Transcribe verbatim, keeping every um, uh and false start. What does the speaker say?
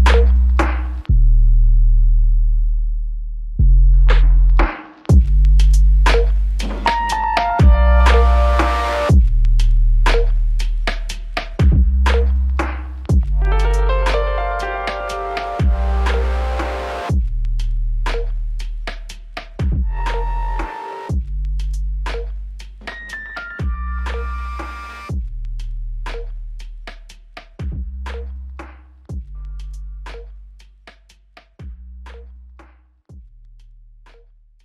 (no speech)